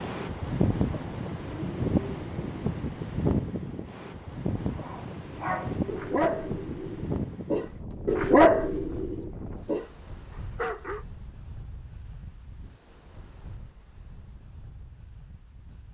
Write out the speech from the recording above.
(no speech)